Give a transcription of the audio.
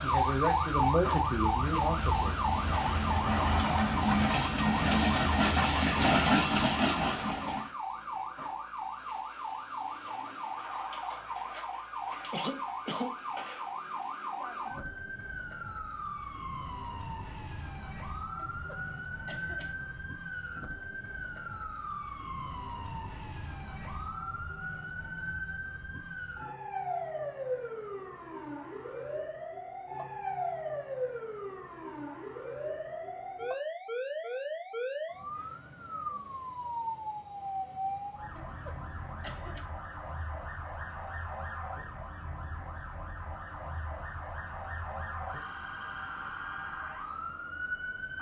He has erected a multitude of new hospitals.